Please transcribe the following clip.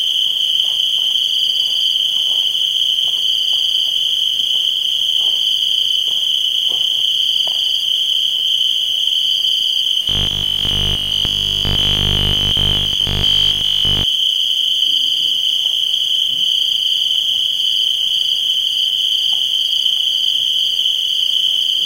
(no speech)